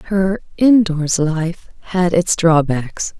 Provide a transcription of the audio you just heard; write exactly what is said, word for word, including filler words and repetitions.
Her indoors life had its drawbacks.